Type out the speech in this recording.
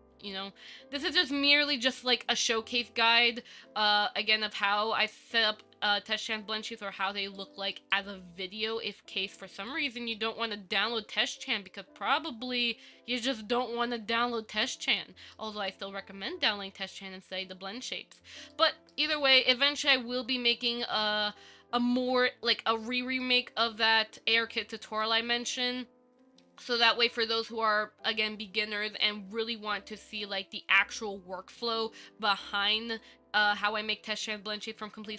you know, this is just merely just like a showcase guide, again, of how I set up test chance blend sheets, or how they look like as a video, if case for some reason you don't want to download TestChan, because probably you just don't want to download TestChan, although I still recommend downloading TestChan and study the blend shapes. But either way, eventually I will be making a more, like, a remake of that ARKit tutorial I mentioned. So that way, for those who are, again, beginners and really want to see, like, the actual workflow behind how I make test chance blend sheet from complete